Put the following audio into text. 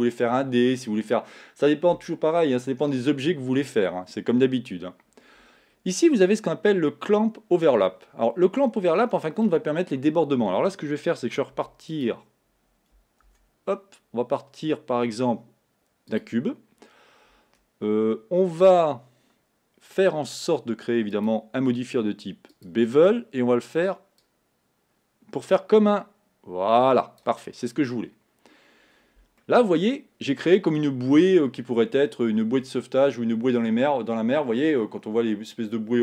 voulez faire un dé, si vous voulez faire... Ça dépend toujours pareil, hein, ça dépend des objets que vous voulez faire, hein, c'est comme d'habitude. Hein. Ici, vous avez ce qu'on appelle le clamp overlap. Alors, le clamp overlap, en fin de compte, va permettre les débordements. Alors là, ce que je vais faire, c'est que je vais repartir... Hop, on va partir, par exemple, d'un cube. On va faire en sorte de créer, évidemment, un modifier de type bevel, et on va le faire pour faire comme un... Voilà, parfait, c'est ce que je voulais. Là, vous voyez, j'ai créé comme une bouée qui pourrait être une bouée de sauvetage ou une bouée dans la mer. Vous voyez, quand on voit les espèces de bouées